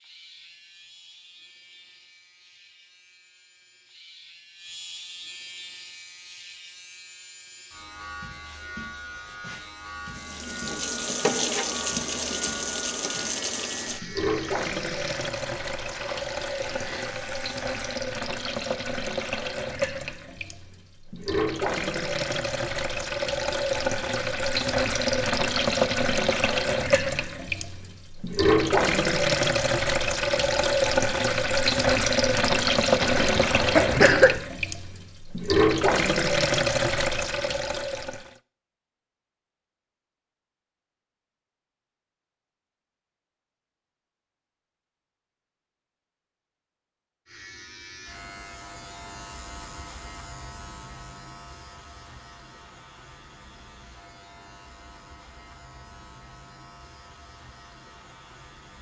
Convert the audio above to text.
(no speech)